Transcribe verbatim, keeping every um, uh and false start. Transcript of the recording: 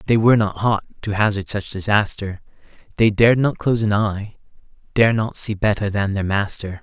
They were not hot to hazard such disaster. They dared not close an eye, dare not see better than their master.